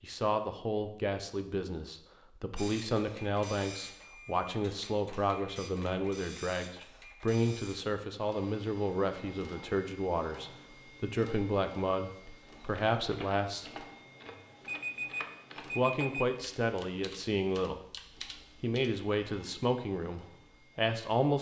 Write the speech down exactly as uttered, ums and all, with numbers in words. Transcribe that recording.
He saw the whole ghastly business, the police on the canal banks watching the slow progress of the men with their drags, bringing to the surface all the miserable refuse of the turgid waters, the dripping black mud. Perhaps at last, walking quite steadily yet seeing little, he made his way to the smoking room, asked almost